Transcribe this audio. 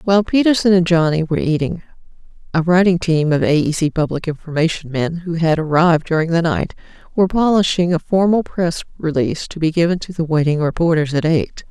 While Peterson and Johnny were eating, a writing team of AEC public information men who had arrived during the night were polishing a formal press release to be given to the waiting reporters at 8.